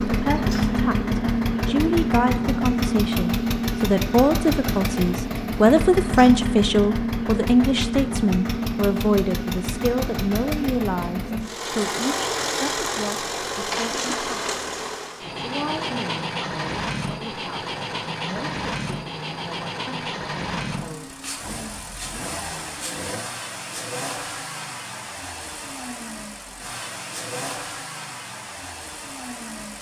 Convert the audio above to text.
perfect tact duly guided the conversation, so that all difficulties, whether for the French official or the English statesman, were avoided with a skill that no one realized, till each separate work was taken